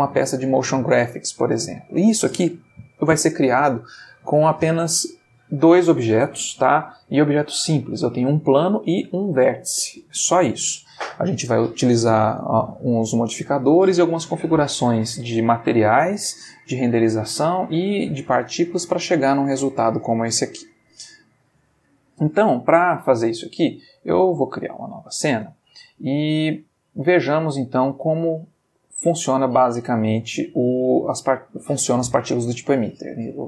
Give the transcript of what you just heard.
uma peça de motion graphics, por exemplo. E isso aqui vai ser criado com apenas 2 objetos, tá? E objetos simples. Eu tenho um plano e um vértice. Só isso. A gente vai utilizar uns modificadores e algumas configurações de materiais, de renderização e de partículas para chegar num resultado como esse aqui. Então, para fazer isso aqui, eu vou criar uma nova cena e vejamos então como funciona basicamente funcionam as partículas do tipo emitter.